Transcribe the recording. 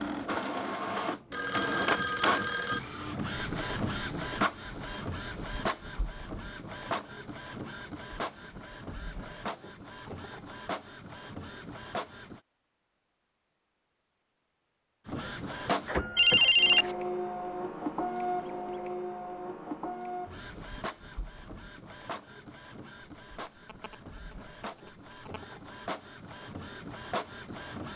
(no speech)